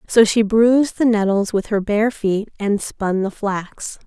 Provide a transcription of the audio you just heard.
So she bruised the nettles with her bare feet and spun the flax.